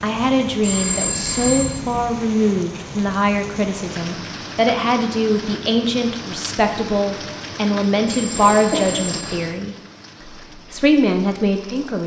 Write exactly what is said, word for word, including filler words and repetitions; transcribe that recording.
I had a dream that was so far removed from the higher criticism that it had to do with the ancient, respectable, and lamented bar of judgment theory. Three men had made inquiry